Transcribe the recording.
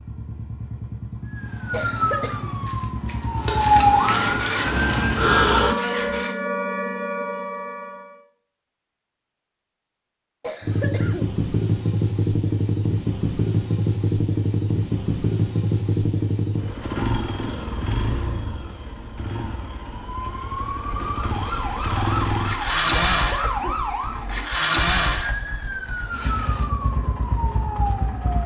(no speech)